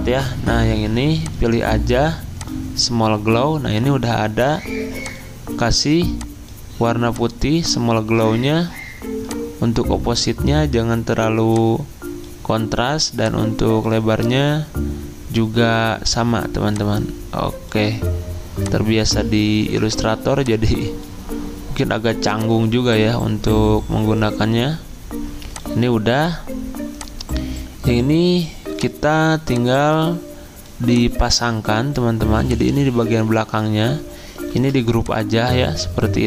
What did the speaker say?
ya. Nah yang ini pilih aja small glow. Nah ini udah ada, kasih warna putih small glow-nya. Untuk opposite-nya jangan terlalu kontras, dan untuk lebarnya juga sama teman-teman. Oke, terbiasa di Illustrator jadi mungkin agak canggung juga ya untuk menggunakannya. Ini udah. Yang ini kita tinggal dipasangkan teman-teman. Jadi ini di bagian belakangnya ini di grup aja ya, seperti